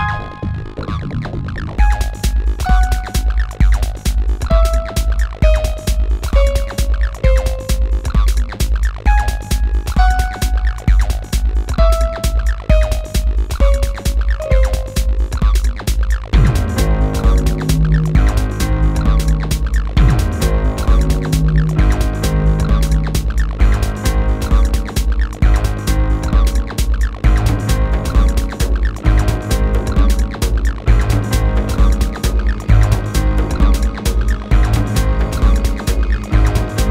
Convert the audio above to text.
(no speech)